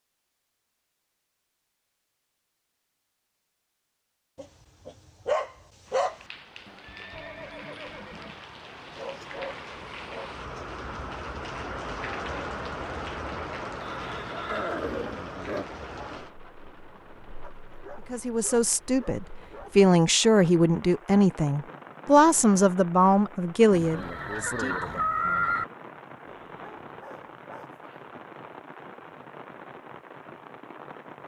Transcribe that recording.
Because he was so stupid, feeling sure he wouldn't do anything. Blossoms of the balm of Gilead.